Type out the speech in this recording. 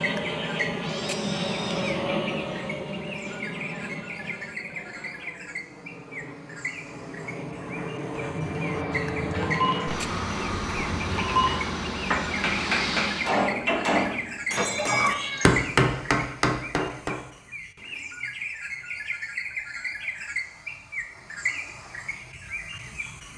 (no speech)